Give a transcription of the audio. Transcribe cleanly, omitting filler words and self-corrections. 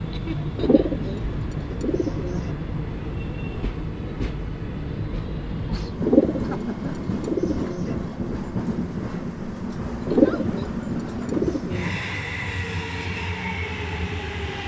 (no speech)